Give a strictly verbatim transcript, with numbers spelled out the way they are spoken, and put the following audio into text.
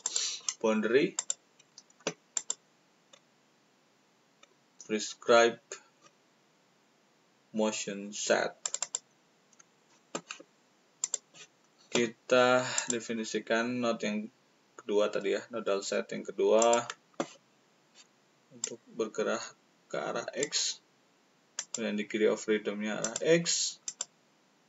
boundary prescribed motion set. Kita definisikan node yang kedua tadi ya, nodal set yang kedua untuk bergerak ke arah X, dan di kiri of freedom-nya arah X,